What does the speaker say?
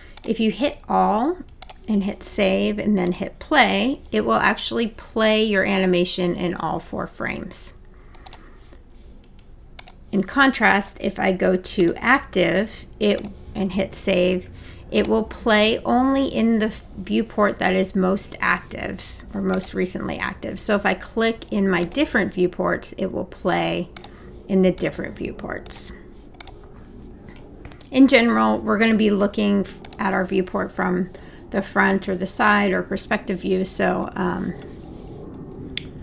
If you hit all and hit save and then hit play, it will actually play your animation in all 4 frames. In contrast, if I go to active and hit save, it will play only in the viewport that is most active or most recently active. So if I click in my different viewports, it will play in the different viewports. In general, we're going to be looking at our viewport from the front or the side or perspective view. So